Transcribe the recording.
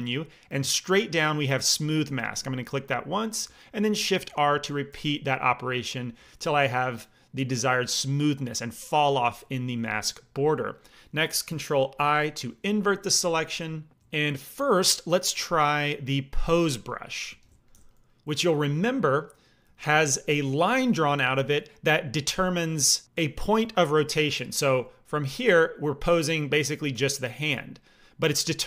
and straight down we have smooth mask. I'm going to click that once and then Shift R to repeat that operation till I have the desired smoothness and fall off in the mask border. Next, Control I to invert the selection. And first, let's try the pose brush, which you'll remember has a line drawn out of it that determines a point of rotation. So from here, we're posing basically just the hand, but it's determined